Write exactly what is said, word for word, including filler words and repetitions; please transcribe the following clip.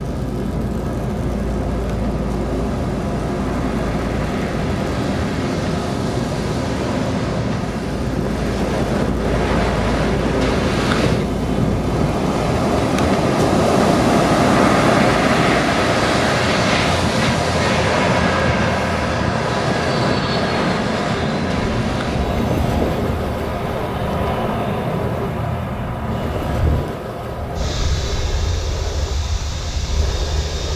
(no speech)